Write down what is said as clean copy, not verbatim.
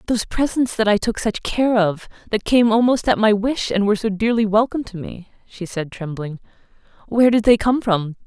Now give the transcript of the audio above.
Those presents that I took such care of, that came almost at my wish and were so dearly welcome to me, she said, trembling. Where did they come from?